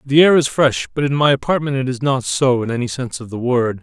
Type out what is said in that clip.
The air is fresh, but in my apartment it is not so in any sense of the word.